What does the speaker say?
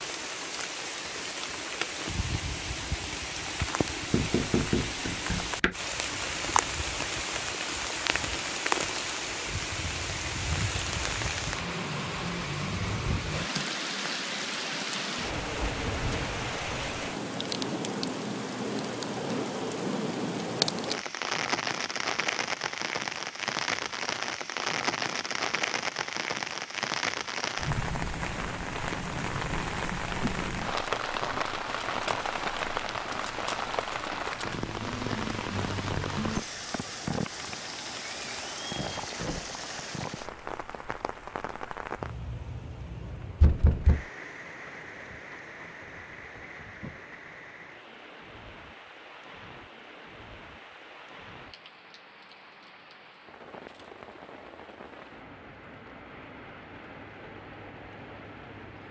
(no speech)